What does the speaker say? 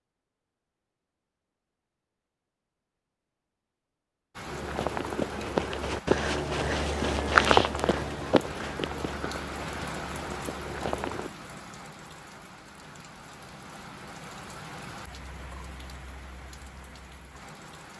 (no speech)